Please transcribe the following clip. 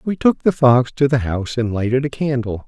We took the fox to the house and lighted a candle.